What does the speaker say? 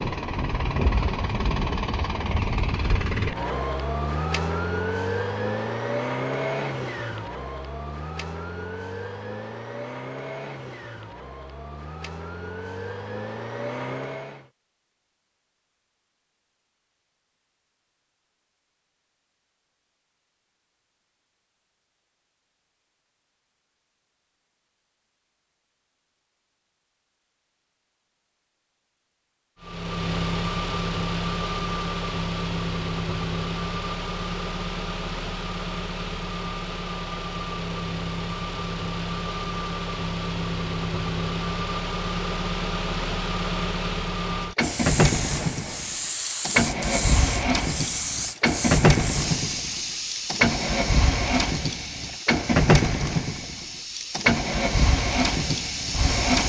(no speech)